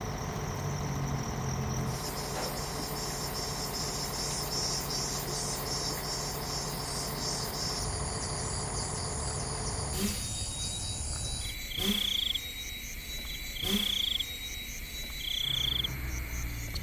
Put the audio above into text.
(no speech)